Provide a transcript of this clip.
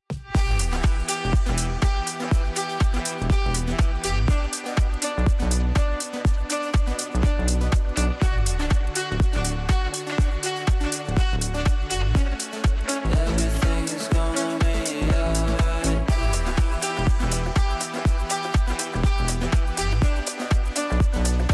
(no speech)